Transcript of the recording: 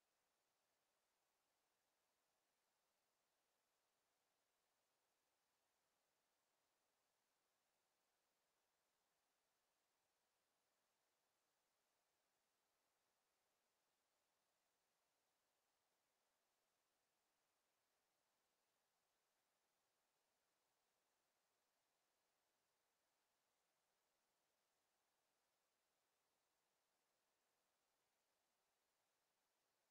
(no speech)